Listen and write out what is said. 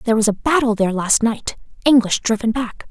There was a battle there last night. English driven back.